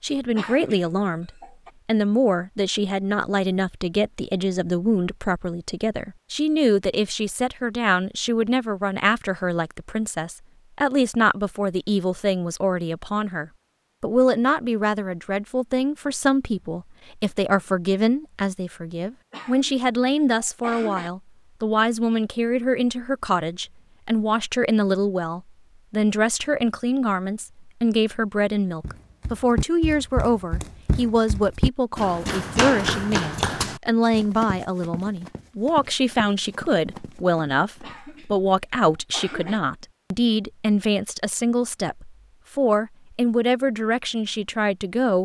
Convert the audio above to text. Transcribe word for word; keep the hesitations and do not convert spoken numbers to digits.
She had been greatly alarmed, and the more that she had not light enough to get the edges of the wound properly together. She knew that if she set her down, she would never run after her like the princess, at least not before the evil thing was already upon her. But will it not be rather a dreadful thing for some people, if they are forgiven as they forgive? When she had lain thus for a while, the wise woman carried her into her cottage, and washed her in the little well, then dressed her in clean garments, and gave her bread and milk. Before two years were over, he was what people call a flourishing man, and laying by a little money. Walk she found she could, well enough, but walk out she could not. Indeed, advanced a single step, for, in whatever direction she tried to go,